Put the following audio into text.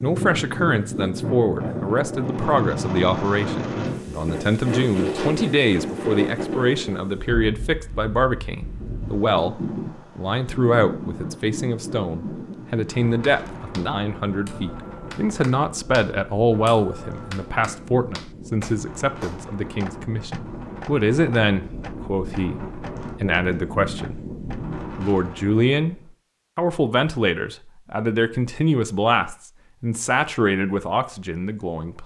No fresh occurrence thenceforward arrested the progress of the operation, and on the 10th of June, 20 days before the expiration of the period fixed by Barbicane, the well, lined throughout with its facing of stone, had attained the depth of 900 feet. Things had not sped at all well with him in the past fortnight since his acceptance of the King's commission. "What is it then?" quoth he, and added the question. "Lord Julian?" Powerful ventilators added their continuous blasts and saturated with oxygen the glowing